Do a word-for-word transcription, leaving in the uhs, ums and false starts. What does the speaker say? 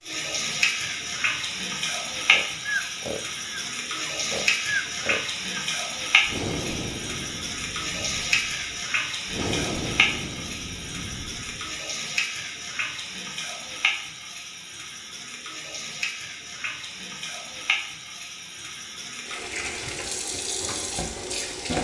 (no speech)